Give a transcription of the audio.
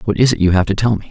What is it you have to tell me?